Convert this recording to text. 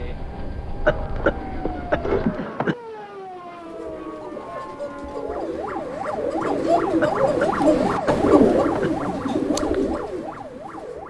(no speech)